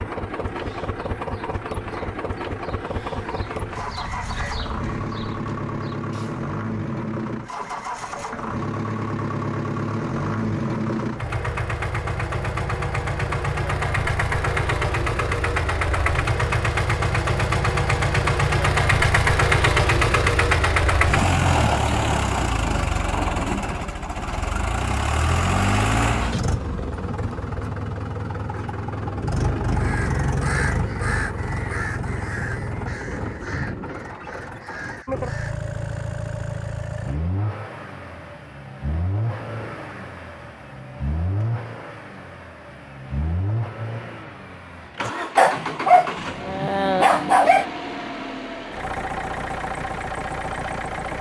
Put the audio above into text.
(no speech)